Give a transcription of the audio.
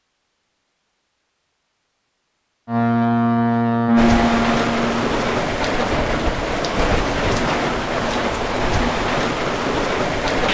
(no speech)